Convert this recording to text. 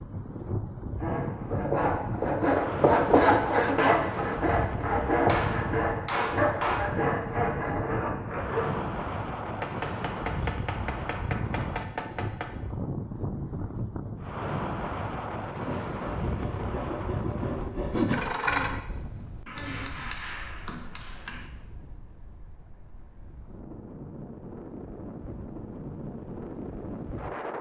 (no speech)